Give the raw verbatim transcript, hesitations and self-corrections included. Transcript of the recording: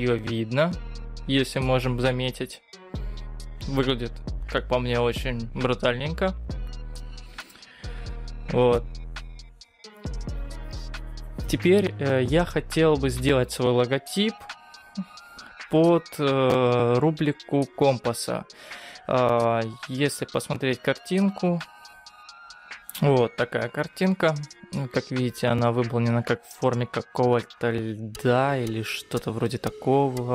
Ее видно, если можем заметить. Выглядит, как по мне, очень брутальненько. Вот. Теперь э, я хотел бы сделать свой логотип под э, рубрику компаса. Э, если посмотреть картинку, вот такая картинка. Как видите, она выполнена как в форме какого-то льда или что-то вроде такого.